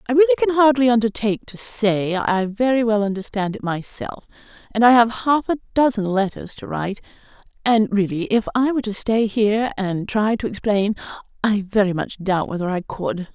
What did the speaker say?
I really can hardly undertake to say I very well understand it myself, and I have 6 letters to write, and really, if I were to stay here and try to explain, I very much doubt whether I could.